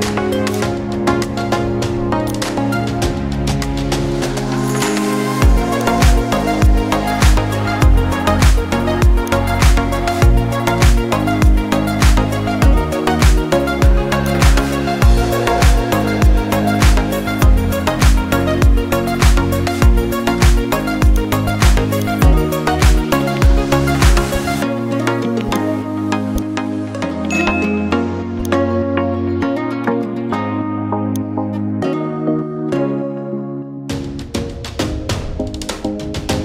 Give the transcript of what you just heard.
(no speech)